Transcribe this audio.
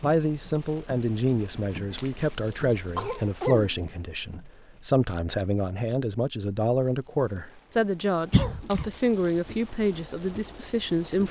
By these simple and ingenious measures, we kept our treasury in a flourishing condition, sometimes having on hand as much as $1.25, said the judge, after fingering a few pages of the dispositions in